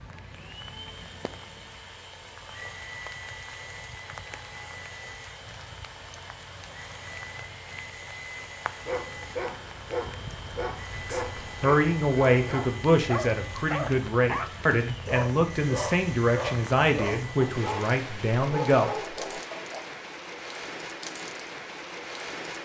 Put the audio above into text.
hurrying away through the bushes at a pretty good rate. Started and looked in the same direction as I did, which was right down the gully.